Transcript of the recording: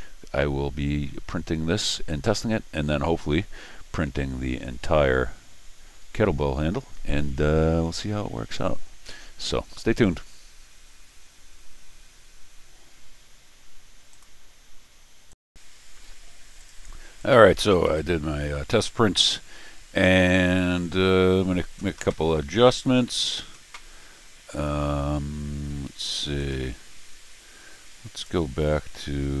I will be printing this and testing it, and then hopefully printing the entire kettlebell handle, and we'll see how it works out. So stay tuned. Alright, so I did my test prints, and I'm going to make a couple of adjustments. Let's see. Let's go back to